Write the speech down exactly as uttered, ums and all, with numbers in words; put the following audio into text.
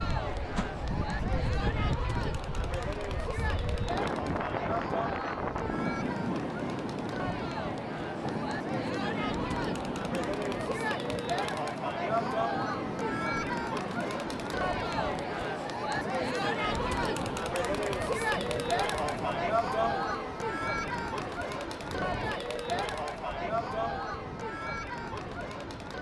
(no speech)